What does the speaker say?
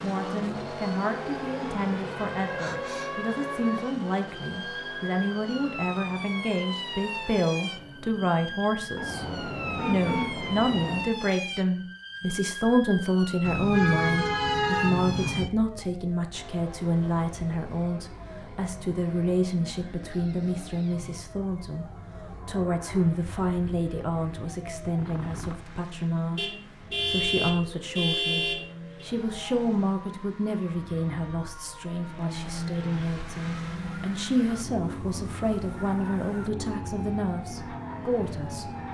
Morton can hardly be intended for Edward, because it seems unlikely that anybody would ever have engaged Big Bill to ride horses. No, not even to break them. Mrs. Thornton thought in her own mind that Margaret had not taken much care to enlighten her aunt as to the relationship between the Mr. and Mrs. Thornton, towards whom the fine lady aunt was extending her soft patronage, so she answered shortly. She was sure Margaret would never regain her lost strength while she stayed in Milton, and she herself was afraid of one of her old attacks of the nerves, Gortas,